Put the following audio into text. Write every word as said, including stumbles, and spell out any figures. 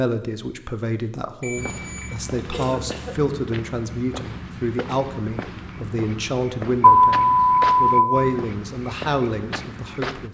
melodies which pervaded that hall as they passed, filtered and transmuted through the alchemy of the enchanted window panes, were the wailings and the howlings of the hopeless.